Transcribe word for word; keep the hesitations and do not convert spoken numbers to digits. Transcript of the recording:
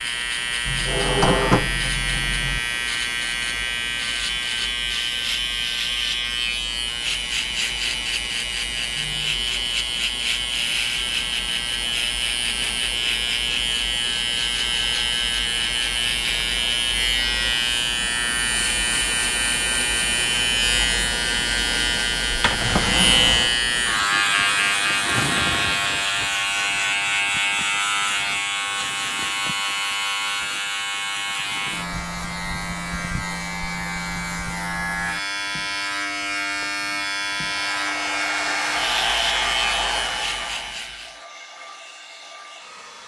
(no speech)